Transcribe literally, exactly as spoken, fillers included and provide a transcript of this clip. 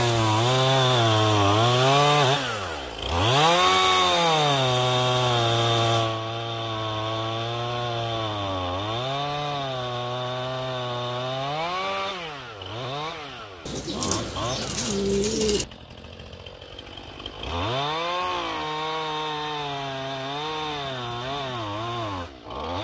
(no speech)